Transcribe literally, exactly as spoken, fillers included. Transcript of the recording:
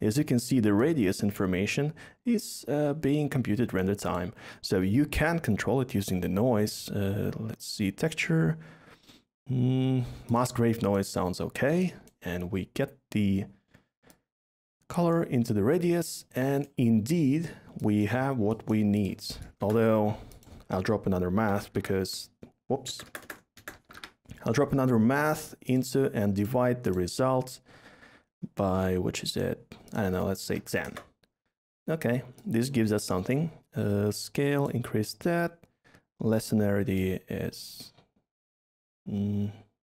As you can see, the radius information is uh, being computed render time. So you can control it using the noise. Uh, let's see, texture. Mm, Musgrave noise sounds okay. And we get the color into the radius. And indeed, we have what we need. Although I'll drop another math because, whoops. I'll drop another math into and divide the result by, which is it? I don't know, let's say ten. Okay, this gives us something. Uh, scale, increase that. Linearity is mm,